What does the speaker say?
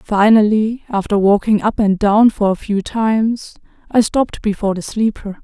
Finally, after walking up and down for a few times, I stopped before the sleeper.